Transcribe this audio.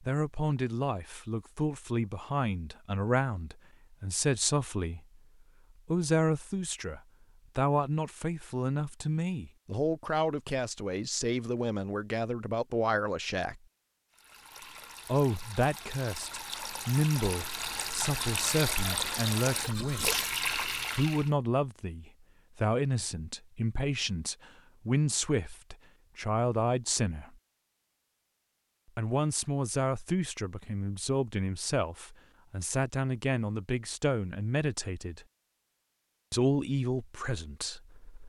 Thereupon did Life look thoughtfully behind and around, and said softly, "O Zarathustra, thou art not faithful enough to me." The whole crowd of castaways, save the women, were gathered about the wireless shack. "Oh, that cursed, nimble, supple serpent and lurking witch! Who would not love thee, thou innocent, impatient, wind-swift, child-eyed sinner?" And once more Zarathustra became absorbed in himself, and sat down again on the big stone and meditated. "Is all evil present?